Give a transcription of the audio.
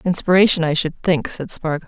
Inspiration, I should think, said Spark.